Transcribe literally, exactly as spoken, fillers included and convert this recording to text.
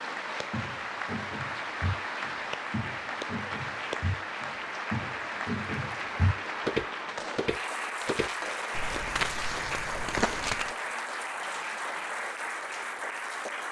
(no speech)